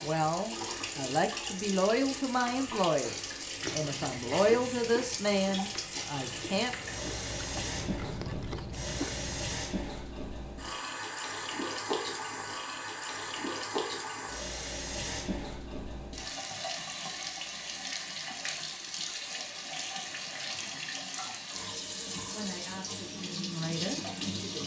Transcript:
Well, I like to be loyal to my employer. And if I'm loyal to this man, I can't. When I asked the cleaning lady,